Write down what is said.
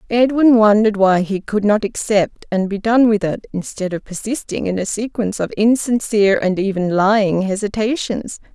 Edwin wondered why he could not accept and be done with it, instead of persisting in a sequence of insincere and even lying hesitations.